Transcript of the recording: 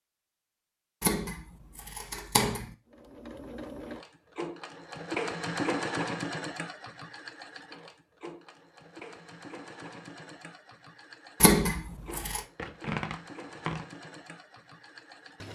(no speech)